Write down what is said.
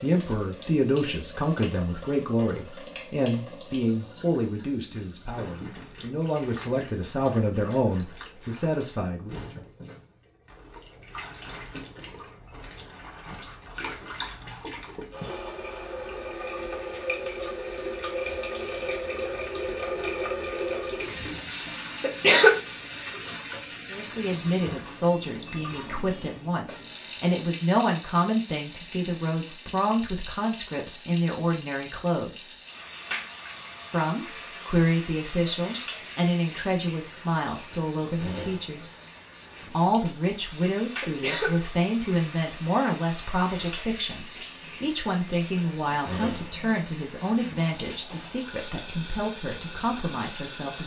The Emperor Theodosius conquered them with great glory, and, being wholly reduced to his power, they no longer selected a sovereign of their own, dissatisfied with strength. Admitted of soldiers being equipped at once, and it was no uncommon thing to see the roads thronged with conscripts in their ordinary clothes. From? Queried the official, and an incredulous smile stole over his features. All the rich widows' suitors were fain to invent more or less probable fictions, each one thinking the while how to turn to his own advantage the secret that compelled her to compromise herself